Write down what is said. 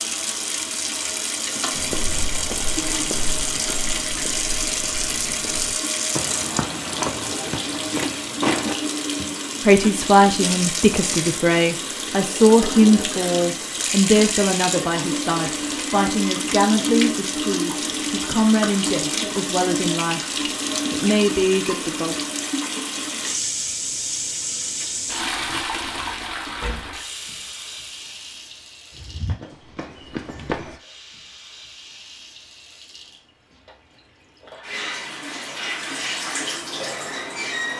Kratos fighting in the thickest of the fray. I saw him fall, and there fell another by his side, fighting as gallantly as he, his comrade in death as well as in life. It may be that the gods